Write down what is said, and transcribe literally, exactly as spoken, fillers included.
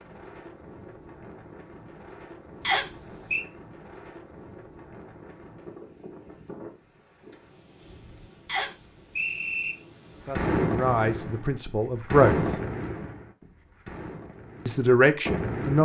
Thus giving rise to the principle of growth. Is the direction, and not